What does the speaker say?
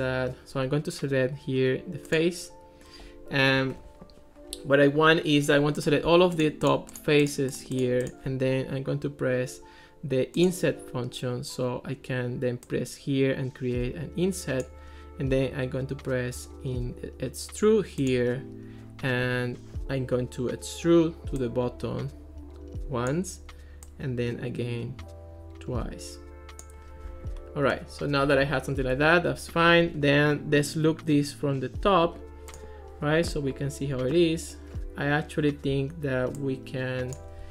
So I'm going to select here the face, and what I want to select all of the top faces here, and then I'm going to press the inset function, so I can then press here and create an inset, and then I'm going to press in extrude here, and I'm going to extrude to the bottom once, and then again twice. All right, so now that I have something like that, that's fine. Then let's look this from the top, right? So we can see how it is. I actually think that we can